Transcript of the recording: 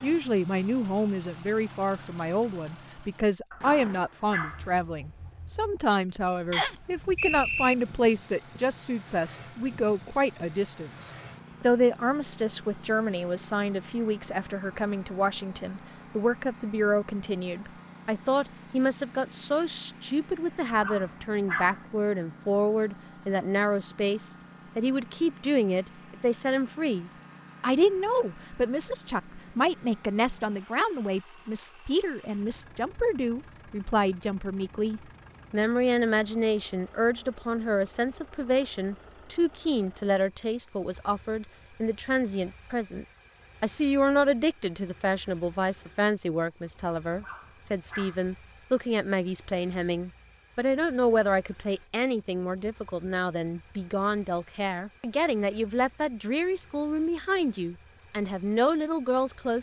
Usually my new home isn't very far from my old one because I am not fond of traveling. Sometimes, however, if we cannot find a place that just suits us, we go quite a distance. Though the armistice with Germany was signed a few weeks after her coming to Washington, the work of the Bureau continued. I thought he must have got so stupid with the habit of turning backward and forward in that narrow space that he would keep doing it if they set him free. I didn't know, but Mrs. Chuck might make a nest on the ground the way Miss Peter and Miss Jumper do, replied Jumper meekly. Memory and imagination urged upon her a sense of privation too keen to let her taste what was offered in the transient present. I see you are not addicted to the fashionable vice of fancy work, Miss Tulliver, said Stephen, looking at Maggie's plain hemming. But I don't know whether I could play anything more difficult now than Begone, Dull Care, forgetting that you've left that dreary schoolroom behind you, and have no little girl's clothes